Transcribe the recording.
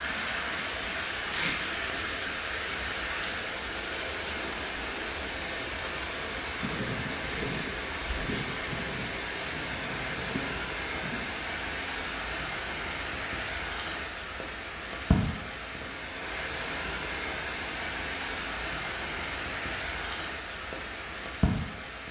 (no speech)